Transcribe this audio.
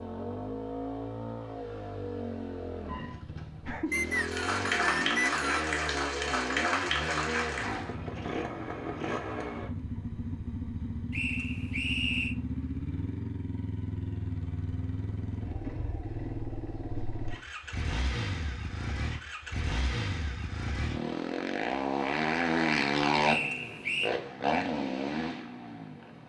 (no speech)